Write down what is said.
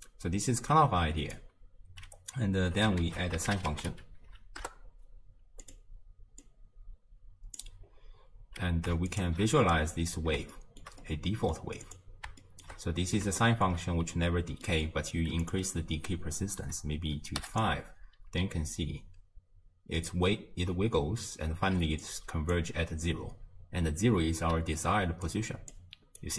So this is kind of idea. And then we add a sine function. And we can visualize this wave, a default wave. So this is a sine function which never decay, but you increase the decay persistence, maybe to 5. Then you can see it wiggles, and finally it converges at 0. And 0 is our desired position. You see.